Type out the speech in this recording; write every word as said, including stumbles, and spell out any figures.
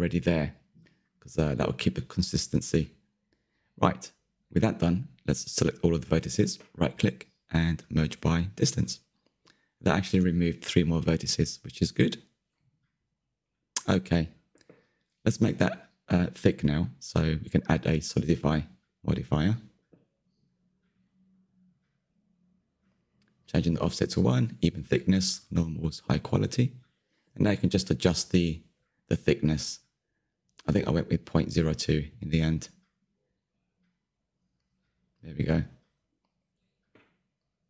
already there, because uh, that will keep the consistency. Right, with that done, let's select all of the vertices, right click and merge by distance. That actually removed three more vertices, which is good. Okay, let's make that uh, thick now, so we can add a solidify modifier. Changing the offset to one, even thickness, normals, high quality. And now you can just adjust the, the thickness. I think I went with zero point zero two in the end. There we go.